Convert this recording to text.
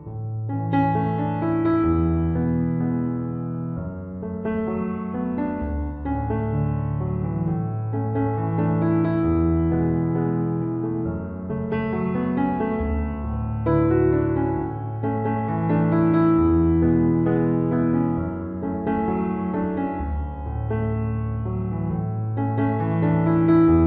(no speech)